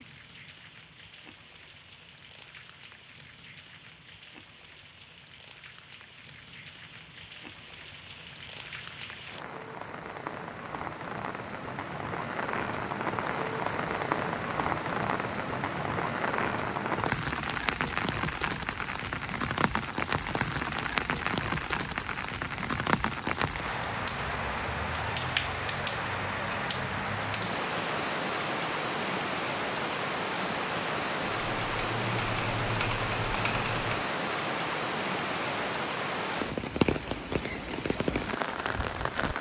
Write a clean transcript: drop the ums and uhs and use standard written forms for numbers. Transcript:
(no speech)